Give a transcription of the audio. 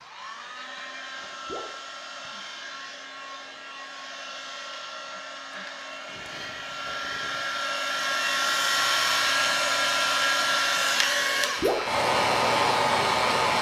(no speech)